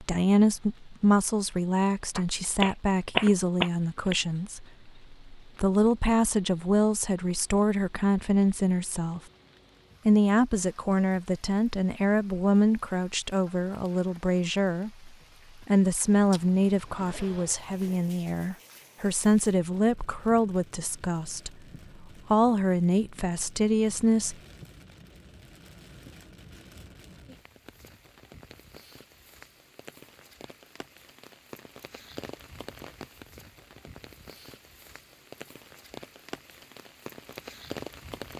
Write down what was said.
Diana's muscles relaxed and she sat back easily on the cushions. The little passage of Will's had restored her confidence in herself. In the opposite corner of the tent, an Arab woman crouched over a little brazier, and the smell of native coffee was heavy in the air. Her sensitive lip curled with disgust. All her innate fastidiousness